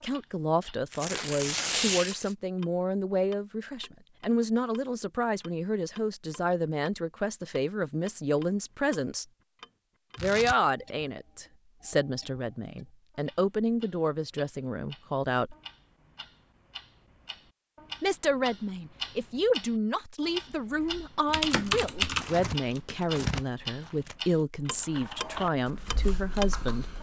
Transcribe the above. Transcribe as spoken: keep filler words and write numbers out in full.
Count Galofta thought it was to order something more in the way of refreshment, and was not a little surprised when he heard his host desire the man to request the favour of Miss Yoland's presence. "Very odd, ain't it?" said Mister Redmain, and opening the door of his dressing-room, called out, "Mister Redmain, if you do not leave the room, I will." Redmain carried the letter with ill-concealed triumph to her husband.